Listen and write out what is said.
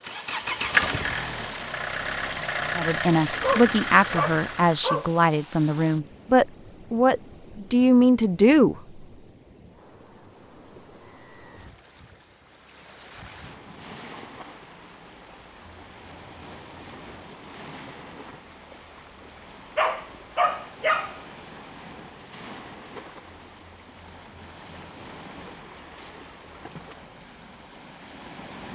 shouted Enna, looking after her as she glided from the room. "But what do you mean to do?"